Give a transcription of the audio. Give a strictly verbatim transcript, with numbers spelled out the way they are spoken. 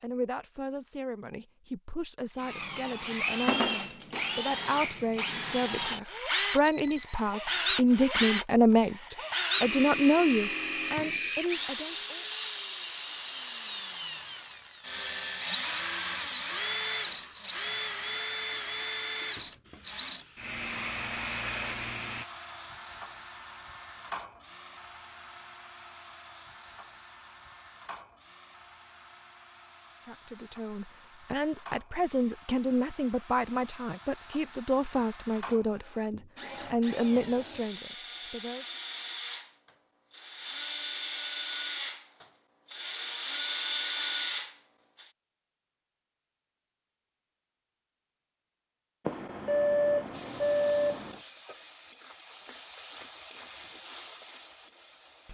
and without further ceremony he pushed aside a skeleton unarmed. But that outraged servitor sprang in his path, indignant and amazed. "I do not know you, and it is against all the tone, and at present can do nothing but bide my time. But keep the door fast, my good old friend, and admit no strangers, but those